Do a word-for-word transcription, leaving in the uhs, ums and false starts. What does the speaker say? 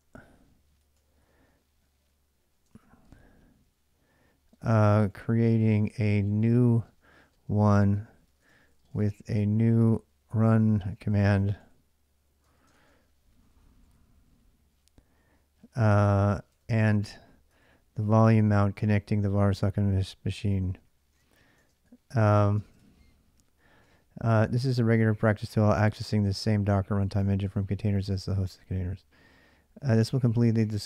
uh, creating a new one with a new run command. Uh, and the volume mount connecting the VARSOC on this machine. Um, uh, this is a regular practice tool accessing the same Docker runtime engine from containers as the hosted containers. Uh, this will completely